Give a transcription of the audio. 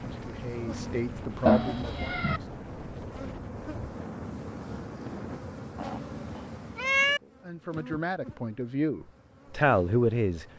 Mr. Hayes states the problem of violence. And from a dramatic point of view. Tell who it is.